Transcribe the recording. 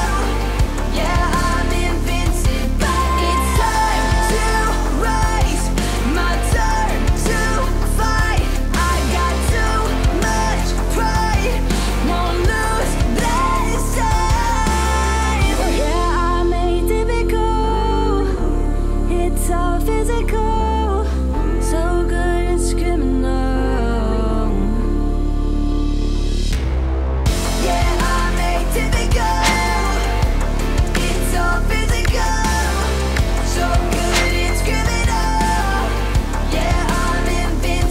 (no speech)